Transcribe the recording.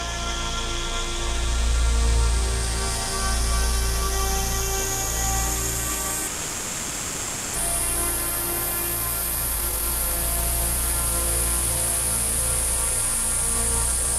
(no speech)